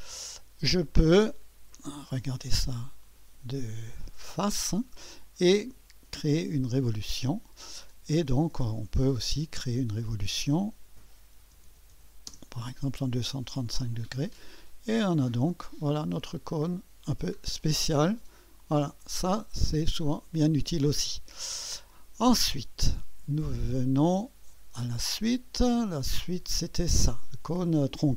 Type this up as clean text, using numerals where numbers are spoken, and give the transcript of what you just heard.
je peux regarder ça de face et créer une révolution. Et donc on peut aussi créer une révolution, par exemple en 235 degrés. Et on a donc, voilà, notre cône un peu spécial. Voilà, ça c'est souvent bien utile aussi. Ensuite, nous venons à la suite. La suite, c'était ça, le cône tronc.